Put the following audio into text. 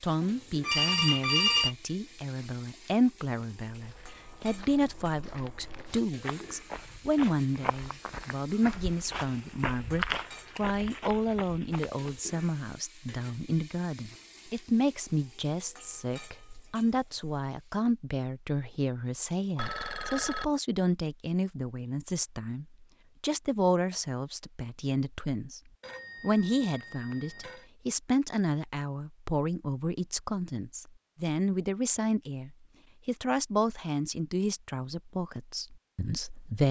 Tom, Peter, Mary, Patty, Arabella and Clarabella had been at Five Oaks 2 weeks when one day Bobby McGinnis found Margaret crying all alone in the old summerhouse down in the garden. "It makes me just sick, and that's why I can't bear to hear her say it. So suppose we don't take any of the Whalens this time. Just devote ourselves to Patty and the twins." When he had found it, he spent another hour poring over its contents. Then, with a resigned air, he thrust both hands into his trouser pockets.